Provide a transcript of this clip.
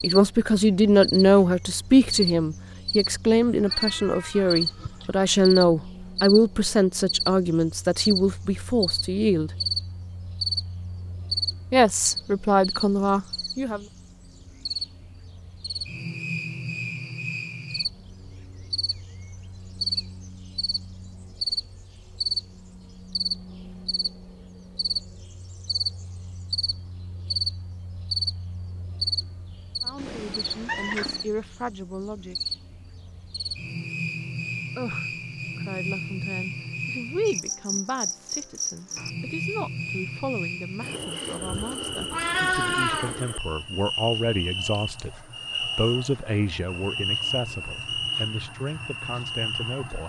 It was because you did not know how to speak to him, he exclaimed in a passion of fury. But I shall know. I will present such arguments that he will be forced to yield. Yes, replied Conrad, you have... found erudition and his irrefragable logic. Ugh, cried La Fontaine, if we become bad citizens, it is not through following the maxims of our master. The cities of the emperor were already exhausted. Those of Asia were inaccessible, and the strength of Constantinople